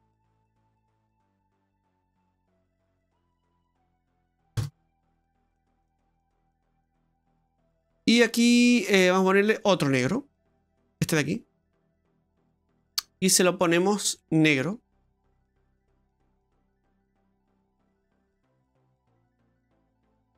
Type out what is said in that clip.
Y aquí vamos a ponerle otro negro. Este de aquí. Y se lo ponemos negro.